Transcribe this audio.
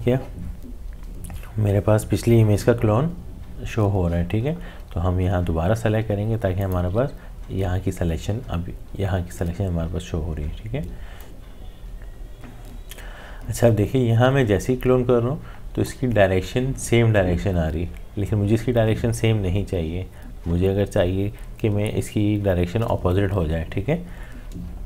क्या मेरे पास पिछली इमेज का क्लोन शो हो रहा है, ठीक है। तो हम यहाँ दोबारा सेलेक्ट करेंगे ताकि हमारे पास यहाँ की सिलेक्शन हमारे पास शो हो रही है, ठीक है। अच्छा अब देखिए यहाँ मैं जैसे ही क्लोन कर रहा हूँ तो इसकी डायरेक्शन सेम डायरेक्शन आ रही है, लेकिन मुझे इसकी डायरेक्शन सेम नहीं चाहिए। मुझे अगर चाहिए कि मैं इसकी डायरेक्शन ऑपोजिट हो जाए, ठीक है।